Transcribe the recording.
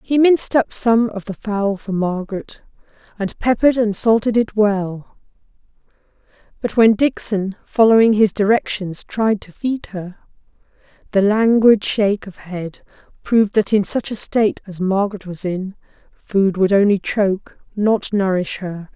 He minced up some of the fowl for Margaret, and peppered and salted it well. But when Dixon, following his directions, tried to feed her, the languid shake of head proved that in such a state as Margaret was in, food would only choke, not nourish her,